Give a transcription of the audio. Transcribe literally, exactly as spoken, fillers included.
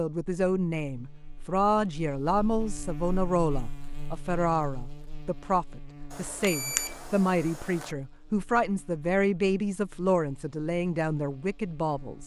with his own name, Fra Girolamo Savonarola of Ferrara, the prophet, the saint, the mighty preacher, who frightens the very babies of Florence into laying down their wicked baubles.